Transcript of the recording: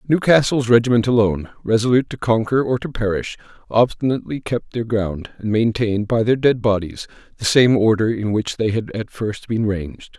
Newcastle's regiment alone, resolute to conquer or to perish, obstinately kept their ground, and maintained by their dead bodies the same order in which they had at first been ranged.